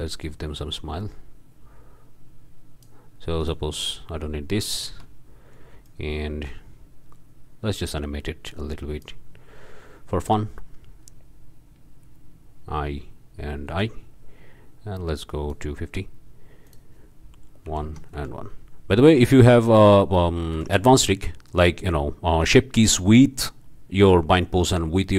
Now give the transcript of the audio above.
let's give them some smile. So suppose I don't need this, and let's just animate it a little bit for fun. I, and let's go to 50. 1 and 1. By the way, if you have advanced rig like shape keys with your bind pose and with your